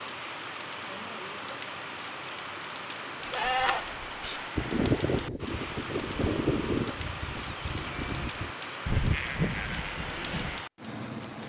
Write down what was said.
(no speech)